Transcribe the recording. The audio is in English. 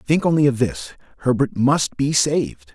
Think only of this: Herbert must be saved.